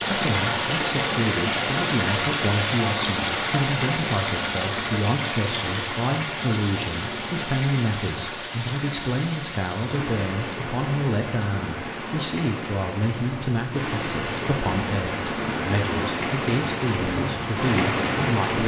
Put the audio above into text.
Once succeeded, Ferdinand had gone to Luxembourg and identified himself beyond question by illusion with Baron methods, and by displaying the scar of a burn upon her left arm, received while making tobacco cuts upon air, measures against the orders to whom it might be